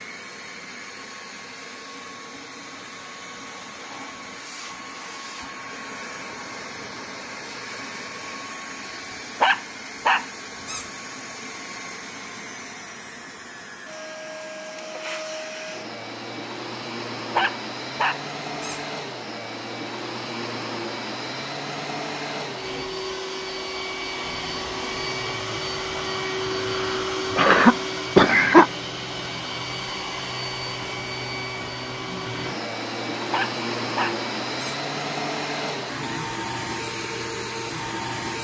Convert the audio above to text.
(no speech)